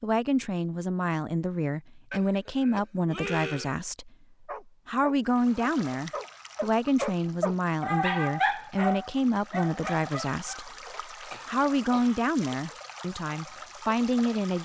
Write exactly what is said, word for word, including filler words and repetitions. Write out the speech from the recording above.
The wagon train was a mile in the rear, and when it came up, one of the drivers asked, "How are we going down there?" The wagon train was a mile in the rear, and when it came up, one of the drivers asked, "How are we going down there?" In time, finding it in a